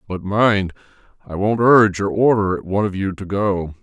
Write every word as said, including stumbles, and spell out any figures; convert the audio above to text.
But mind, I won't urge or order one of you to go.